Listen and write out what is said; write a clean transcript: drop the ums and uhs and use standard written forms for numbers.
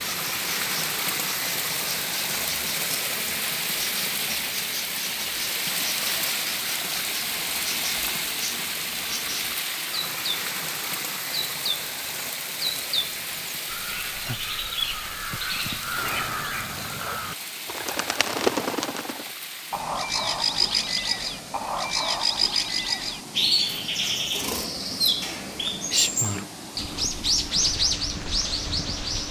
Maru.